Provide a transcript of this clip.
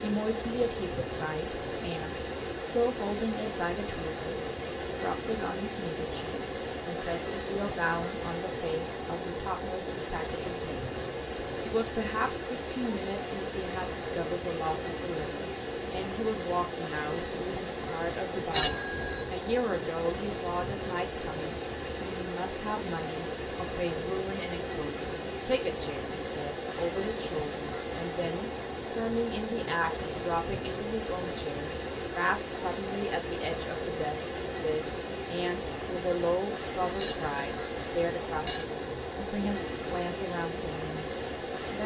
removing the adhesive side, and, still holding it by the tweezers, dropped it on his handkerchief and pressed the seal down on the face of the topmost package of paint. It was perhaps 15 minutes since he had discovered the loss of the letter, and he was walking now through the heart of the bar. A year ago he saw this night coming. He must have money, or face ruin and exposure. "Take it, Jim," he said, over his shoulder, and then, turning in the act of dropping into his own chair, grasped suddenly at the edge of the desk lid, and, with a low, stubborn cry, stared across the room, comprehensive glance around him.